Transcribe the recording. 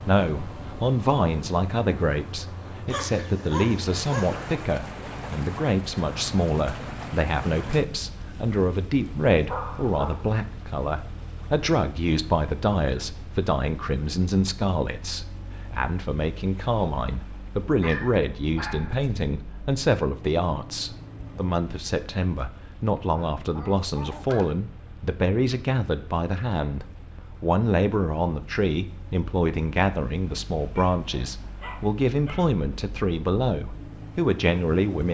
No, on vines like other grapes, except that the leaves are somewhat thicker and the grapes much smaller. They have no pips and are of a deep red or rather black color, a drug used by the dyers for dyeing crimsons and scarlets, and for making carmine, the brilliant red used in painting and several of the arts. The month of September, not long after the blossoms are fallen, the berries are gathered by the hand. One laborer on the tree, employed in gathering the small branches, will give employment to 3 below, who are generally women